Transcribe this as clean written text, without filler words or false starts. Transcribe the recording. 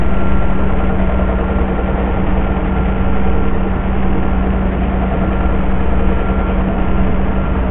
(no speech)